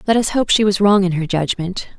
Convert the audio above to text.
Let us hope she was wrong in her judgment.